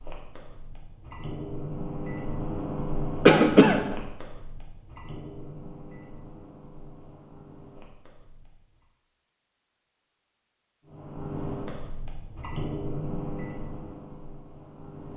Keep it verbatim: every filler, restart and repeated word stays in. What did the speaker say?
(no speech)